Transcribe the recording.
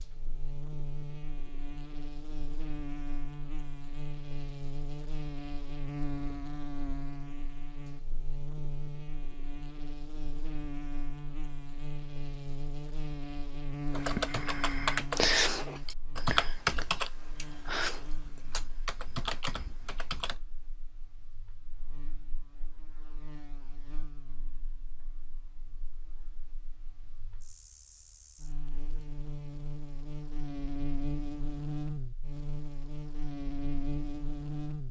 (no speech)